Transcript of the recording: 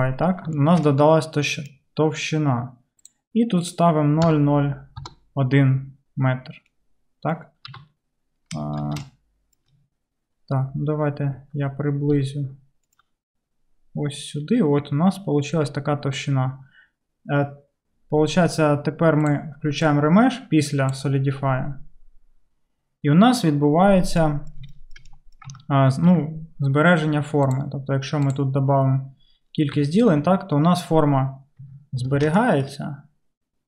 Так, у нас додалась товщина. І тут ставимо 0,01 метр. Так? Так, давайте я приблизю ось сюди. От у нас вийшла така товщина. Получається, тепер ми включаємо Remesh після Solidify. І у нас відбувається збереження форми. Тобто, якщо ми тут додамо кількість ділень, так, то у нас форма зберігається.